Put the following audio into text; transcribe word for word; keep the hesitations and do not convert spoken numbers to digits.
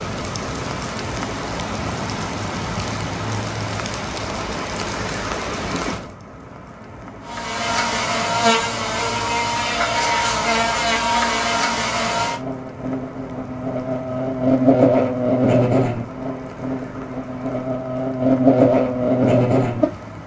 (no speech)